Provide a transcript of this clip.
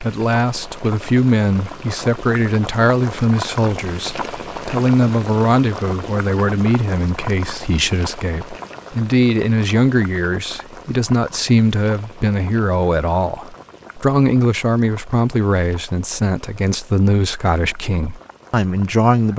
At last, with a few men, he separated entirely from his soldiers, telling them of a rendezvous where they were to meet him in case he should escape. Indeed, in his younger years, he does not seem to have been a hero at all. A strong English army was promptly raised and sent against the new Scottish king. I'm enjoying the